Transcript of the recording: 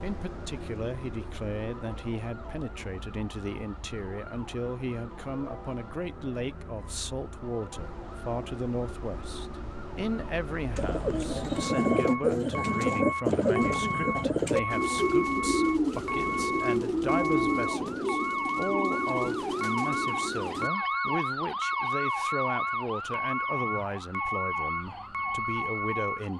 In particular, he declared that he had penetrated into the interior until he had come upon a great lake of salt water, far to the northwest. In every house, said Gilbert, reading from the manuscript, they have scoops, buckets, and divers vessels, all of massive silver, with which they throw out water and otherwise employ them. To be a widow in